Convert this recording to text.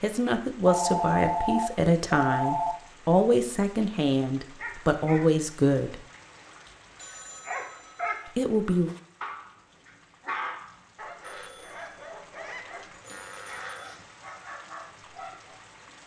His method was to buy a piece at a time, always secondhand, but always good. It will be